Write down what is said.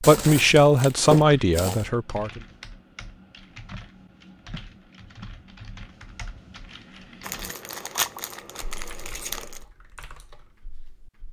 But Michelle had some idea that her part...